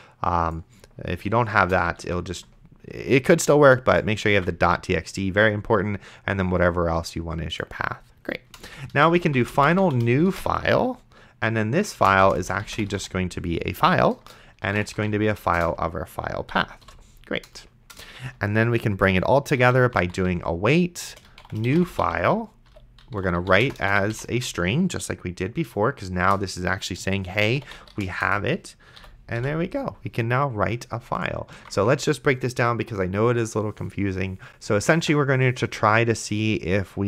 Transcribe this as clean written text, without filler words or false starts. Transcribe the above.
If you don't have that, it could still work, but make sure you have the .txt, very important, and then whatever else you want is your path. Great. Now we can do final new file, and then this file is actually just going to be a file, and it's going to be a file of our file path. Great. And then we can bring it all together by doing await new file. We're going to write as a string, just like we did before, because now this is actually saying, hey, we have it. And there we go. We can now write a file. So let's just break this down because I know it is a little confusing. So essentially, we're going to try to see if we